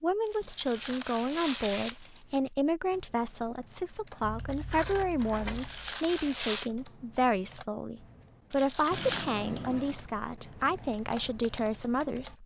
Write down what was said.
Women with children going on board an immigrant vessel at 6 o'clock on February morning may be taken very slowly. But if I could hang Undie Scott, I think I should deter some others.